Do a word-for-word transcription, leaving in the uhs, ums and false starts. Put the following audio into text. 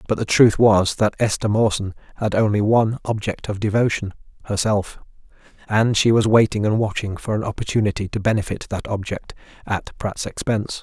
but the truth was that Esther Mawson had only one object of devotion, herself, and she was waiting and watching for an opportunity to benefit that object at Pratt's expense.